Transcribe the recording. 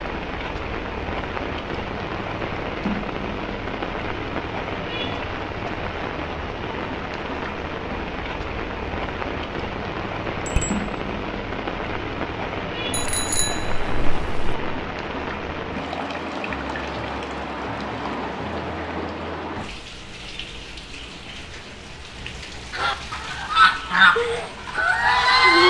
(no speech)